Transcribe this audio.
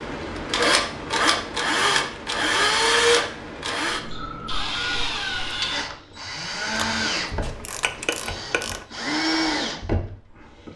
(no speech)